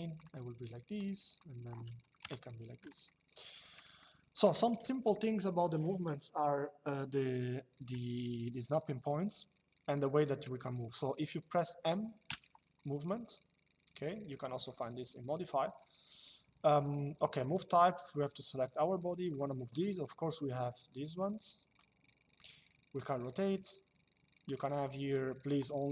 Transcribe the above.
I will be like this, and then I can be like this. So some simple things about the movements are the snapping points and the way that we can move. So if you press M, movement, okay, you can also find this in modify. Okay, move type, we have to select our body, we want to move these. Of course, we have these ones. We can rotate. You can have here, please only